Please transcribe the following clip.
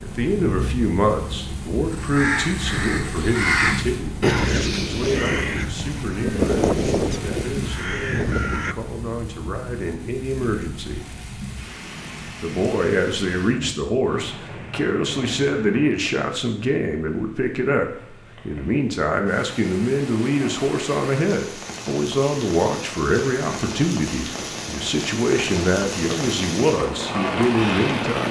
At the end of a few months, the war proved too severe for him to continue. After his way out of his supernumerary, called on to ride in any emergency. The boy, as they reached the horse, carelessly said that he had shot some game and would pick it up. In the meantime, asking the men to lead his horse on ahead, always on the watch for every opportunity. In a situation that, young as he was, he had been in many